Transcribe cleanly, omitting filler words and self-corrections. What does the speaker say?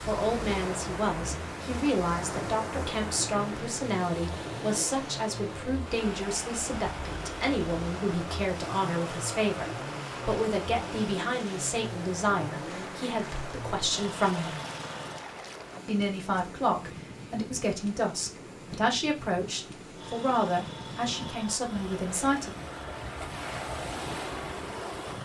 For old man as he was, he realized that Dr. Kemp's strong personality was such as would prove dangerously seductive to any woman whom he cared to honor with his favor. But with a get-thee-behind-me saintly desire, he had put the question from him. It had been nearly 5 o'clock, and it was getting dusk, but as she approached, or rather, as she came suddenly within sight of him,